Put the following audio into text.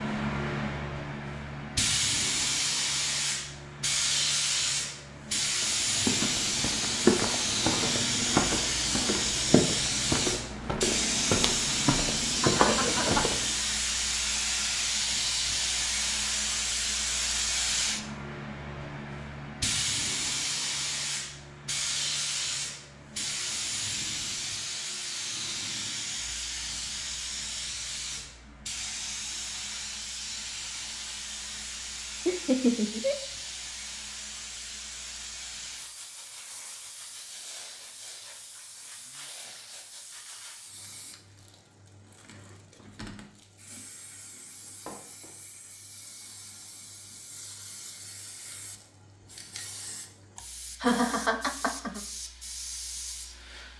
(no speech)